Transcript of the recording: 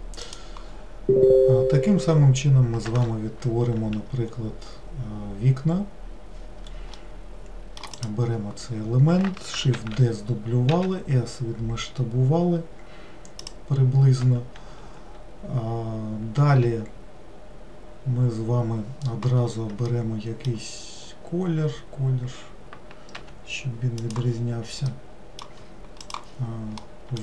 Таким самим чином ми з вами відтворимо, наприклад, вікна. Беремо цей елемент, Shift-D здублювали, S відмасштабували приблизно. Далі ми з вами одразу беремо якийсь колір, щоб він відрізнявся.